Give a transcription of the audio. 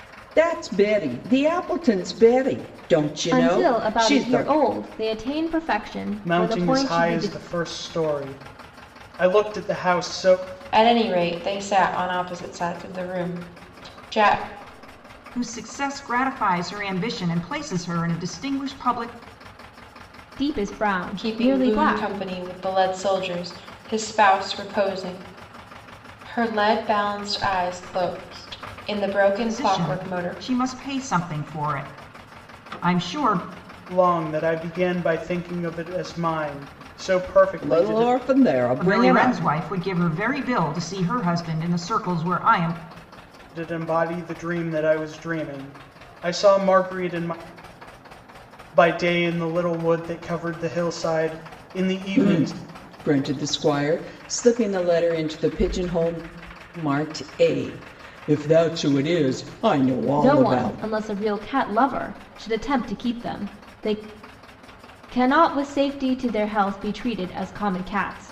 That's Betty, the Appletons' Betty, don't you know? Until about a year old, they attain perfection. Mounting as high as the first story. I looked at the house so... At any rate, they sat on opposite sides of the room. Jack, whose success gratifies her ambition and places her in a distinguished public... Deepest brown, keeping Boone company with the lead soldiers, his spouse reposing. Her lead-balanced eyes closed. In the broken clockwork motor. She must pay something for it. I'm sure. Long that I began by thinking of it as mine, so perfectly. Little orphan there, I'll bring it up. Wren's wife would give her very bill to see her husband in the circles where I am. Did embody the dream that I was dreaming. I saw Marguerite in my... By day in the little wood that covered the hillside, in the evenings... grunted the squire, slipping the letter into the pigeonhole marked A. If that's who it is, I know all about it. No one, unless a real cat lover, should attempt to keep them. They cannot with safety to their health be treated as common cats.